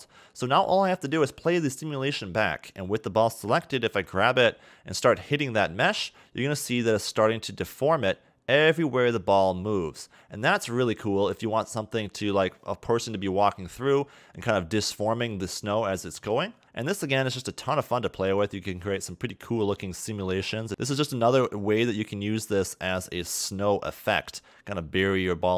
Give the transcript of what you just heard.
So now all I have to do is play the simulation back, and with the ball selected, if I grab it and start hitting that mesh, you're going to see that it's starting to deform it everywhere the ball moves. And that's really cool if you want something to, like, a person to be walking through and kind of disforming the snow as it's going. And this, again, is just a ton of fun to play with. You can create some pretty cool looking simulations. This is just another way that you can use this as a snow effect, kind of bury your ball